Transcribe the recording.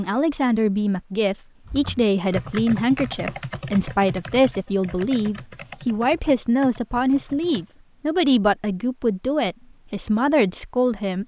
Alexander B. McGiff each day had a clean handkerchief. In spite of this, if you'll believe, he wiped his nose upon his sleeve. Nobody but a Goop would do it. His mother'd scold him,